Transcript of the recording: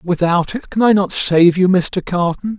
Without it, can I not save you, Mr. Carton?